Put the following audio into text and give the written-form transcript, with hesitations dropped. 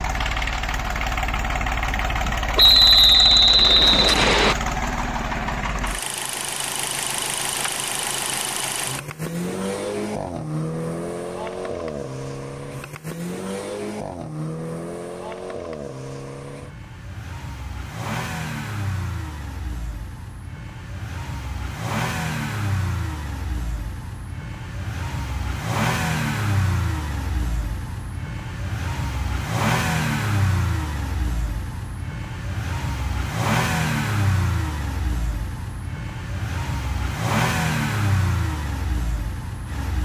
(no speech)